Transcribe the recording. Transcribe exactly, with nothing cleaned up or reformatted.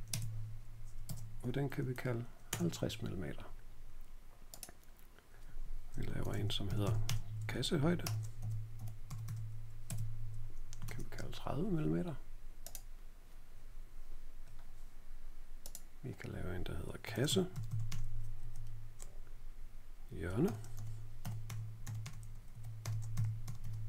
og den kan vi kalde halvtreds millimeter. Vi laver en, som hedder kassehøjde. Kan vi kalde tredive millimeter. Vi kan lave en, der hedder kasse. Hjørne.